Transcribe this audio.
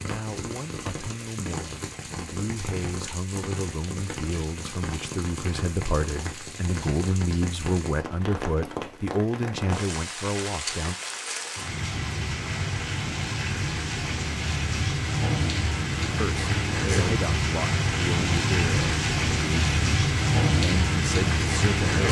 Now, one autumnal morning, the blue haze hung over the lonely fields from which the reapers had departed, and the golden leaves were wet underfoot. The old enchanter went for a walk down. First, Sidon flocked to the old reaper, and he said to the serpent,